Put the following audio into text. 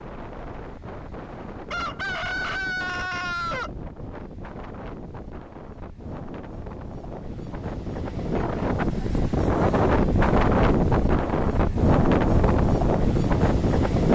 (no speech)